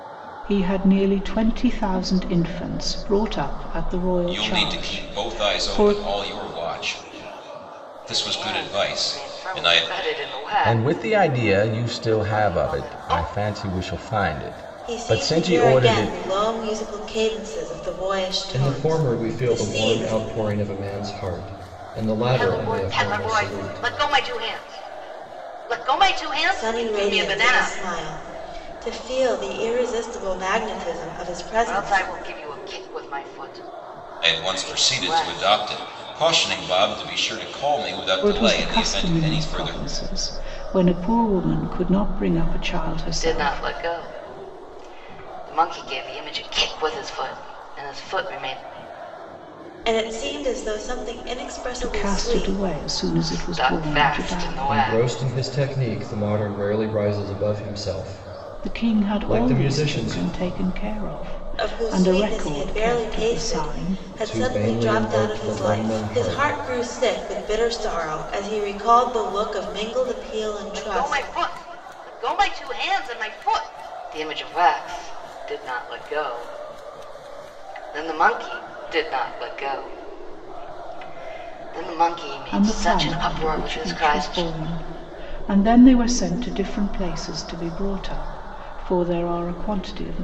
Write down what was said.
He had nearly 20,000 infants brought up at the royal charge. You'll need to keep both eyes open all your watch. This was good advice, and And with the idea you still have of it, I fancy we shall find it. But since he ordered it, long musical cadences of the boyish tones. In the former we feel the warm outpouring of a man's heart, and the latter only a formal salute. Let go my 2 hands. Let go my 2 hands. Sunny radiance and a smile. To feel the irresistible magnetism of his presence. Or else I will give you a kick with my foot. I had once proceeded to adopt it, cautioning Bob to be sure to call me without delay in the event of any further. When a poor woman could not bring up a child herself. Did not let go. The monkey gave the image a kick with his foot, and his foot remained. And it seemed as though something inexpressibly cast it away as soon as it was born to die. Engrossed in his technique, the modern rarely rises above himself. The king had all the musicians been taken care of and a record kept at the sign. Had suddenly dropped out of his life. His heart grew sick with bitter sorrow as he recalled the look of mingled appeal and trust. Let go my foot! Let go my 2 hands and my foot! The image of wax did not let go. Then the monkey did not let go. Then the monkey made such an uproar with his cries. And then they were sent to different places to be brought up, for there are a quantity of